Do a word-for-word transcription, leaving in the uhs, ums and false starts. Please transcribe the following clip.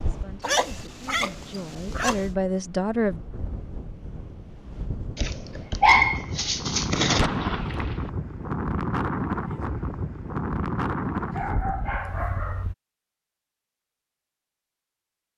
Joy uttered by this daughter of...